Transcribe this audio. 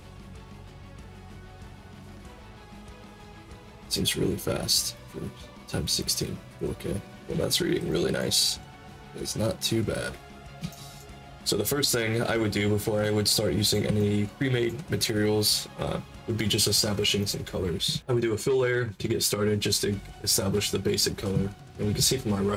Seems really fast for times 16 4K. Well, that's reading really nice. It's not too bad. So the first thing I would do before I would start using any pre-made materials would be just establishing some colors. I would do a fill layer to get started, just to establish the basic color. And we can see from our